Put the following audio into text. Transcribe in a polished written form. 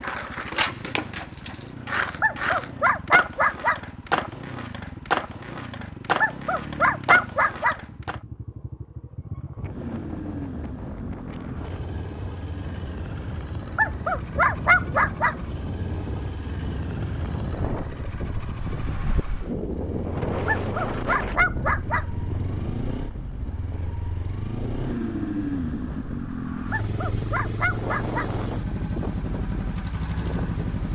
(no speech)